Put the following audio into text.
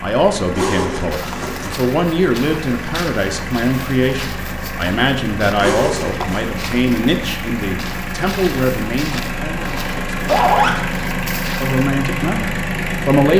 I also became a poet, and for 1 year lived in a paradise of my own creation. I imagined that I also might obtain a niche in the temple where the main of romantic novel. From a late